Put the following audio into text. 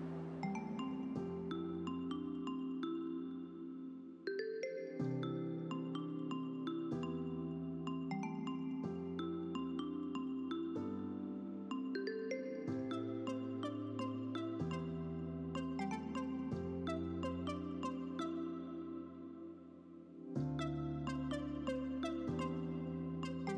(no speech)